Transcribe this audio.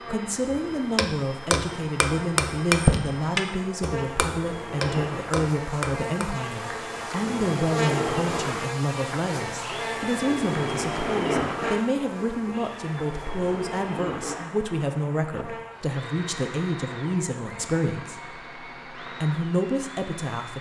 Considering the number of educated women that lived in the latter days of the Republic and during the earlier part of the Empire, and their well-known culture and love of letters, it is reasonable to suppose that they may have written much in both prose and verse, which we have no record, to have reached the age of reason or experience. And her noblest epitaph